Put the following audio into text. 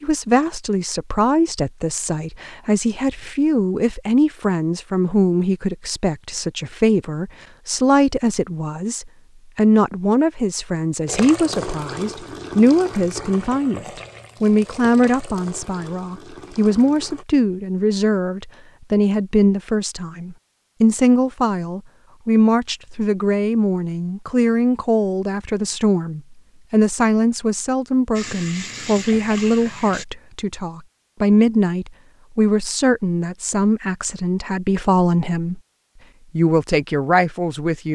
He was vastly surprised at this sight, as he had few, if any, friends from whom he could expect such a favour, slight as it was, and not one of his friends, as he was apprised, knew of his confinement. When we clambered up on Spy Rock, he was more subdued and reserved than he had been the first time. In single file, we marched through the grey morning, clearing cold after the storm, and the silence was seldom broken, for we had little heart to talk. By midnight, we were certain that some accident had befallen him. "You will take your rifles with you